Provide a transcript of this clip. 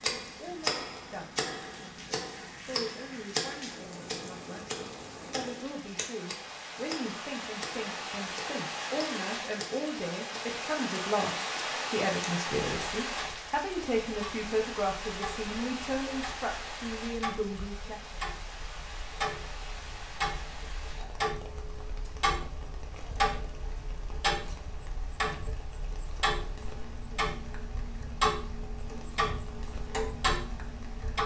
Так. So it's only one thing that's not working. But it will be true. When you think and think and think all night and all day, it comes at last, he added mysteriously. Having taken a few photographs of the scene, we turned and struck Julie and Gungu flat.